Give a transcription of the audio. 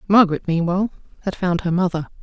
Margaret, meanwhile, had found her mother.